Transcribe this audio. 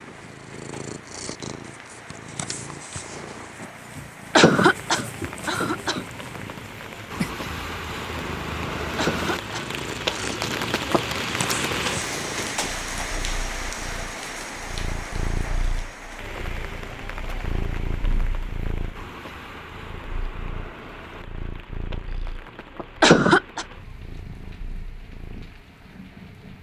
(no speech)